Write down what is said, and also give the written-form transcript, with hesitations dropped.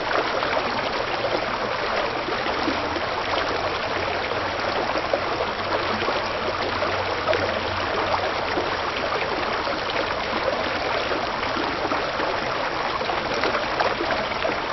(no speech)